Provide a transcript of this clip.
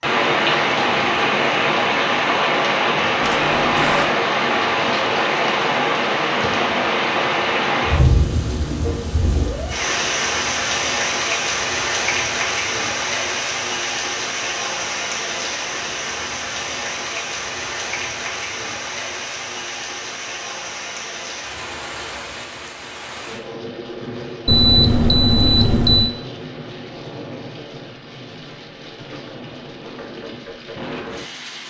(no speech)